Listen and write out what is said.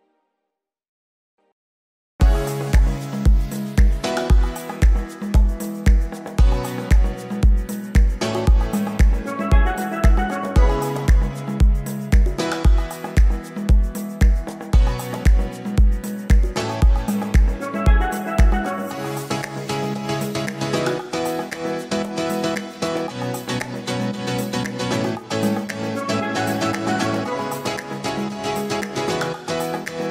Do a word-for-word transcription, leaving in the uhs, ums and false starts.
(no speech)